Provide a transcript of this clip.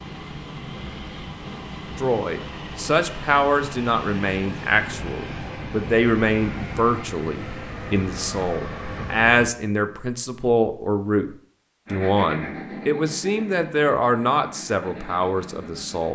Droid. Such powers do not remain actual, but they remain virtually in the soul, as in their principle or root. 1. It would seem that there are not several powers of the soul